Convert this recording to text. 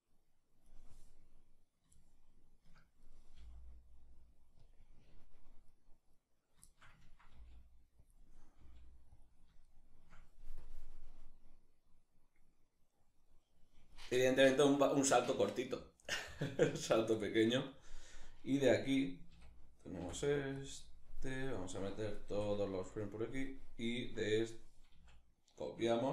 Evidentemente un salto cortito, un salto pequeño. Y de aquí tenemos este, vamos a meter todos los frames por aquí y de este copiamos.